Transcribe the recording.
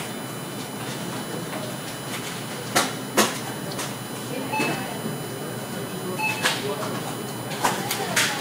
(no speech)